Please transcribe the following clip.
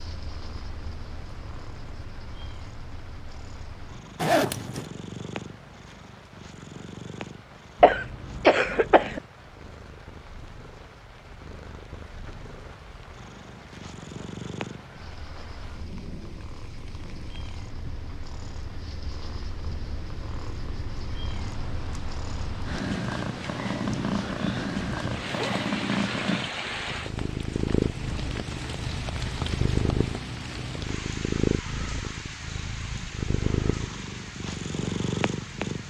(no speech)